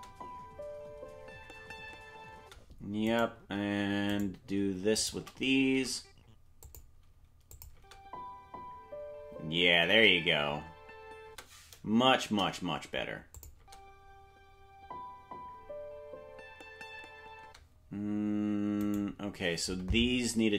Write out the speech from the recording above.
Yep, and do this with these. Yeah, there you go. Much, much, much better. Okay, so these need a